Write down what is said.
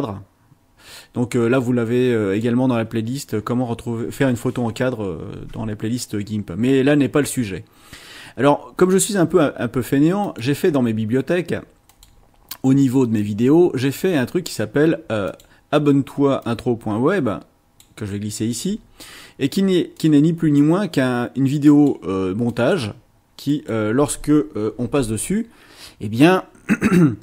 Donc là vous l'avez également dans la playlist, comment faire une photo en cadre dans la playlist GIMP. Mais là n'est pas le sujet. Alors comme je suis un peu fainéant, j'ai fait dans mes bibliothèques, au niveau de mes vidéos, j'ai fait un truc qui s'appelle abonne-toi intro.web, que je vais glisser ici, et qui n'est ni plus ni moins qu'une vidéo montage qui, lorsque on passe dessus, eh bien